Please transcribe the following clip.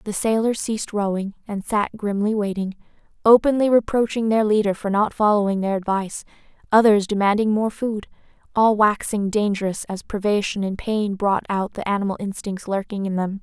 The sailors ceased rowing and sat grimly waiting, openly reproaching their leader for not following their advice, others demanding more food, all waxing dangerous as privation and pain brought out the animal instincts lurking in them.